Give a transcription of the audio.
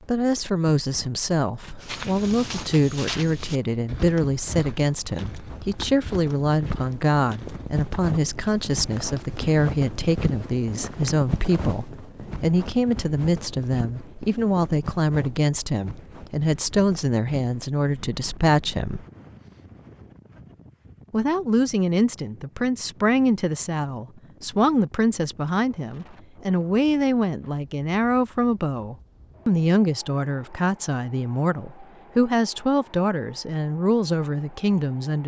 But as for Moses himself, while the multitude were irritated and bitterly set against him, he cheerfully relied upon God, and upon his consciousness of the care he had taken of these, his own people. And he came into the midst of them, even while they clamored against him, and had stones in their hands in order to dispatch him. Without losing an instant, the prince sprang into the saddle, swung the princess behind him, and away they went like an arrow from a bow. The youngest daughter of Kotzai the Immortal, who has 12 daughters and rules over the kingdoms under